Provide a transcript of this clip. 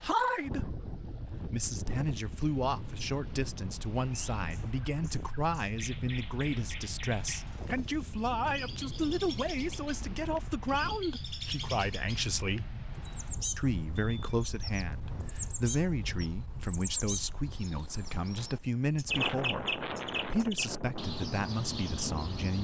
Hide!" Mrs. Tanager flew off a short distance to one side and began to cry as if in the greatest distress. "Can't you fly up just a little way so as to get off the ground?" she cried anxiously. Tree very close at hand, the very tree from which those squeaky notes had come just a few minutes before. Peter suspected that must be the song Jenny